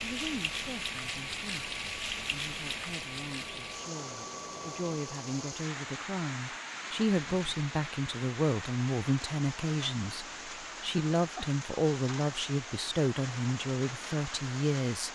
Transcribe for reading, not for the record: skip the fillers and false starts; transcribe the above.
It was only short hours in sleep, and he felt terribly anxious, surely. The joy of having got over the crime. She had brought him back into the world on more than 10 occasions. She loved him for all the love she had bestowed on him during 30 years.